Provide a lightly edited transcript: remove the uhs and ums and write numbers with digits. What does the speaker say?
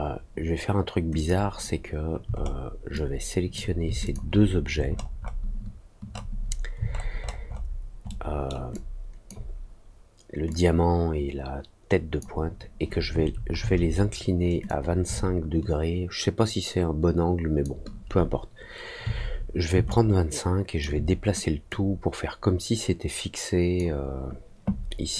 je vais faire un truc bizarre, c'est que je vais sélectionner ces deux objets. Le diamant et la tête de pointe, et que je vais les incliner à 25 degrés. Je sais pas si c'est un bon angle, mais bon, peu importe. Je vais prendre 25 et je vais déplacer le tout pour faire comme si c'était fixé ici.